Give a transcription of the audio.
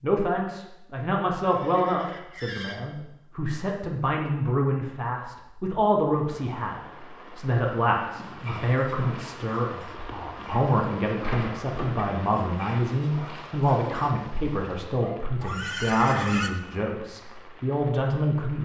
"No, thanks, I can help myself well enough," said the man, who set to binding Bruin fast with all the ropes he had, so that at last the bear couldn't stir a paw. Homer can get it clean accepted by a modern magazine, and while the comic papers are still printing Diogenes' jokes, the old gentleman couldn't